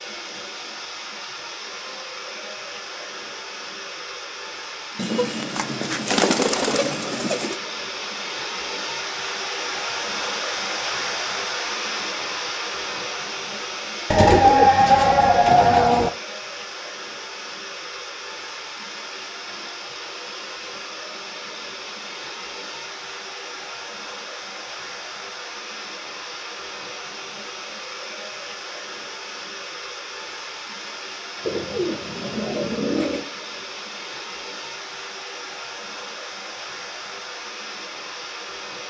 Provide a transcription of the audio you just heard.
(no speech)